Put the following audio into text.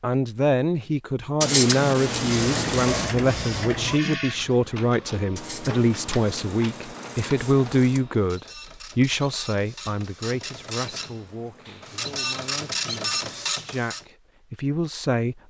and then he could hardly now refuse to answer the letters which she would be sure to write to him at least twice a week. If it will do you good, you shall say I'm the greatest rascal walking in all my life. Jack, if you will say